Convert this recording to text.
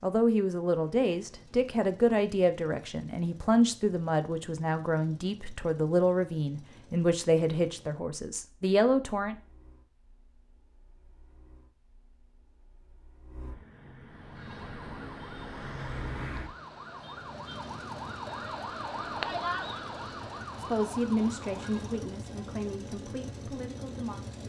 Although he was a little dazed, Dick had a good idea of direction, and he plunged through the mud, which was now growing deep toward the little ravine in which they had hitched their horses. The yellow torrent exposed the administration's weakness in claiming complete political democracy.